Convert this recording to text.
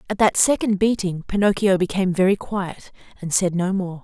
At that second beating, Pinocchio became very quiet and said no more.